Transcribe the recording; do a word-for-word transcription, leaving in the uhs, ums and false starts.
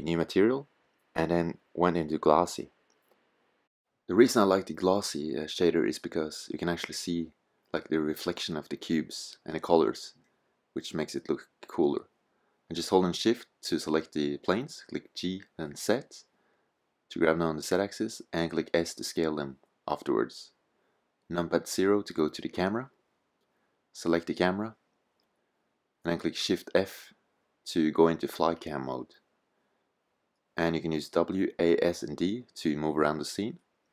new material and then went into glossy. The reason I like the glossy uh, shader is because you can actually see like the reflection of the cubes and the colors, which makes it look cooler. And just holding shift to select the planes, click G and Z to grab them on the Z axis, and click S to scale them afterwards. Numpad zero to go to the camera, select the camera, and then click Shift F to go into fly cam mode. And you can use W, A, S and D to move around the scene.